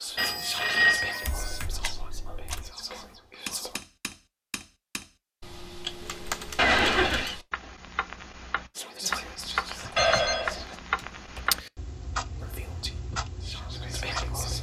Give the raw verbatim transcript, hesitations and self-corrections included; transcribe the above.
(no speech)